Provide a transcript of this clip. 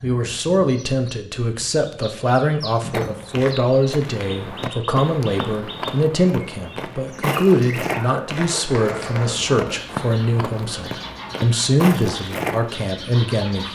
We were sorely tempted to accept the flattering offer of $4 a day for common labor in the timber camp, but concluded not to be swerved from the search for a new home site, and soon visited our camp and began making